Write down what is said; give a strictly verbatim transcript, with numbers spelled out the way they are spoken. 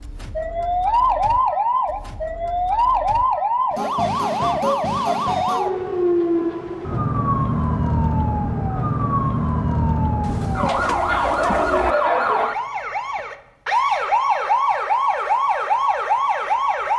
(no speech)